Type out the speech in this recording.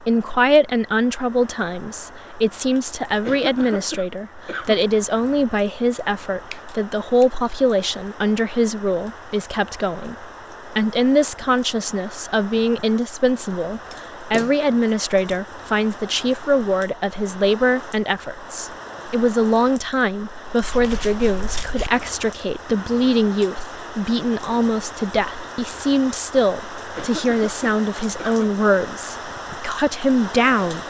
In quiet and untroubled times, it seems to every administrator that it is only by his effort that the whole population under his rule is kept going. And in this consciousness of being indispensable, every administrator finds the chief reward of his labor and efforts. It was a long time before the dragoons could extricate the bleeding youth, beaten almost to death. He seemed still to hear the sound of his own words. "Cut him down!